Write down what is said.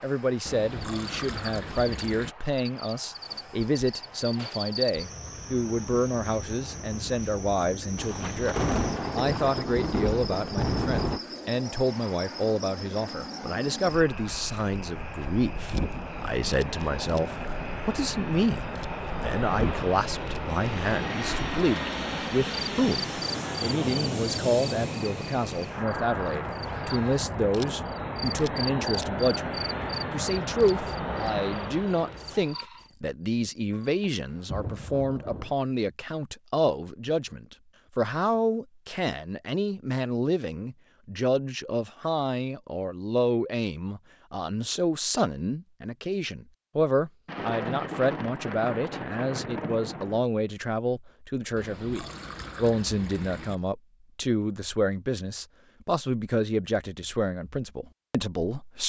Everybody said we should have privateers paying us a visit some fine day, who would burn our houses and send our wives and children adrift. I thought a great deal about my new friend, and told my wife all about his offer. When I discovered these signs of grief, I said to myself, "What does it mean?" Then I clasped my hands to plead. With whom? A meeting was called at Dover Castle, North Adelaide, to enlist those who took an interest in bloodshed. To say truth, I do not think that these evasions are performed upon the account of judgment. For how can any man living judge of high or low aim on so sudden an occasion? However, I did not fret much about it, as it was a long way to travel to the church every week. Rollinson did not come up to the swearing business, possibly because he objected to swearing on principle.